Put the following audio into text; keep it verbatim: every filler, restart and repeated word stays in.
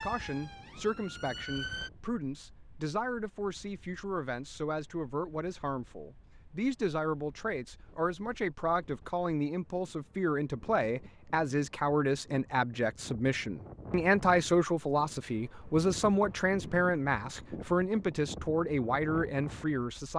Caution, circumspection, prudence, desire to foresee future events so as to avert what is harmful. These desirable traits are as much a product of calling the impulse of fear into play as is cowardice and abject submission. The anti-social philosophy was a somewhat transparent mask for an impetus toward a wider and freer society.